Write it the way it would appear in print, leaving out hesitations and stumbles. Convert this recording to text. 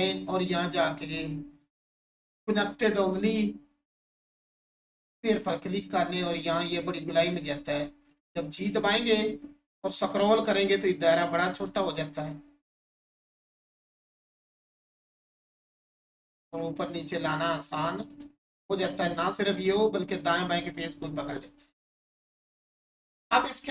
और यहाँ जाके कनेक्टेड ओनली पेड़ पर क्लिक करने और यहाँ ये बड़ी गुलाई में जाता है। जब जी दबाएंगे और स्क्रॉल करेंगे तो ये दायरा बड़ा छोटा हो जाता है और ऊपर नीचे लाना आसान हो जाता है। ना सिर्फ ये हो बल्कि दाएं बाएं के पेज को पकड़ लेते हैं। अब इसके